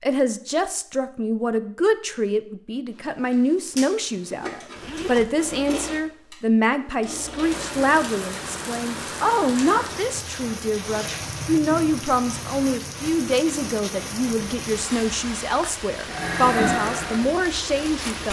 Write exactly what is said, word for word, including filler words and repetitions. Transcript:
It has just struck me what a good tree it would be to cut my new snowshoes out of. But at this answer, the magpie screeched loudly and exclaimed, "Oh, not this tree, dear brother. You know you promised only a few days ago that you would get your snowshoes elsewhere." Father's house, the more ashamed he felt